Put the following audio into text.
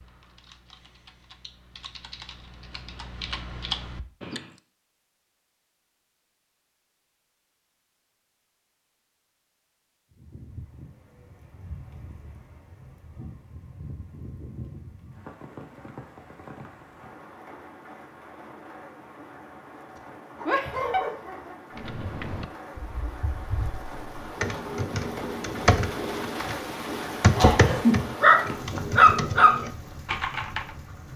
(no speech)